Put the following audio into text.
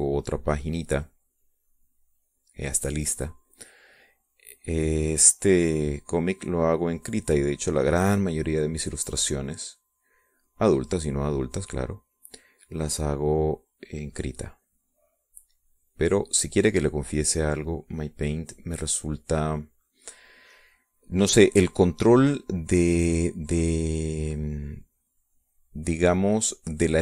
otra paginita. Ya está lista. Este cómic lo hago en Krita y de hecho la gran mayoría de mis ilustraciones, adultas y no adultas, claro, las hago en Krita. Pero si quiere que le confiese algo, MyPaint me resulta, no sé, el control digamos, de la